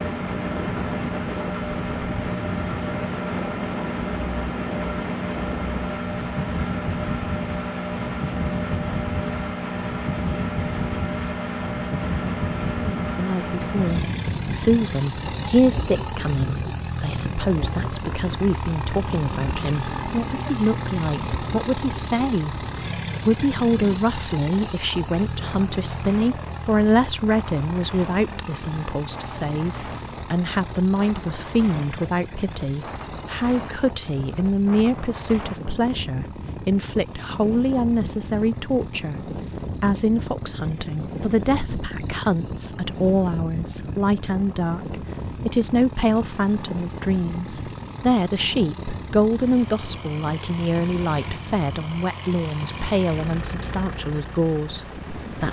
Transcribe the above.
The night before. Susan, here's Dick coming. I suppose that's because we've been talking about him. What would he look like? What would he say? Would he hold her roughly if she went to Hunter Spinney? For unless Reddin was without this impulse to save, and had the mind of a fiend without pity, how could he, in the mere pursuit of pleasure, inflict wholly unnecessary torture, as in fox hunting? For the death pack hunts at all hours, light and dark. It is no pale phantom of dreams. There the sheep, golden and gospel-like in the early light, fed on wet lawns, pale and unsubstantial as gauze. That